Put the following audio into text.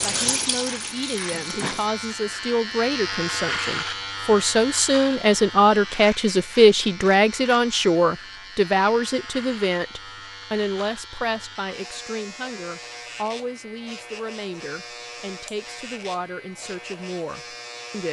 by his mode of eating them, he causes a still greater consumption. For so soon as an otter catches a fish, he drags it on shore, devours it to the vent, and unless pressed by extreme hunger, always leaves the remainder and takes to the water in search of more.